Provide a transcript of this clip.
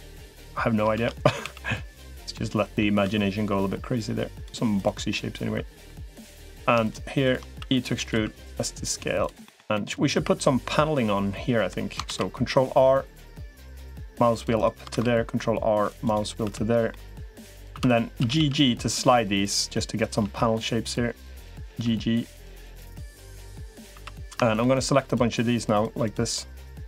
I have no idea. Let's just let the imagination go a little bit crazy there. Some boxy shapes anyway. And here, E to extrude, S to scale. And we should put some paneling on here, I think. So Control R, mouse wheel up to there, Control R, mouse wheel to there. And then GG to slide these, just to get some panel shapes here. GG. And I'm going to select a bunch of these now, like this.